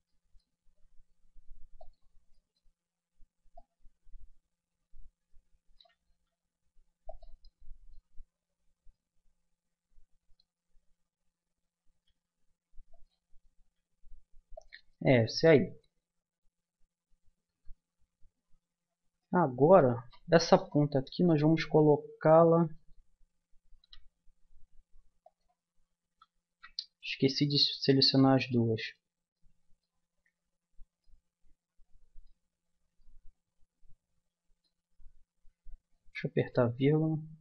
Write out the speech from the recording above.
Se aí. Agora, essa ponta aqui nós vamos colocá-la... Esqueci de selecionar as duas. Deixa eu apertar a vírgula.